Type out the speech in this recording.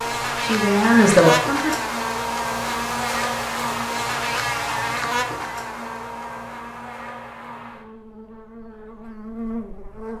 Figuriamoci da qua.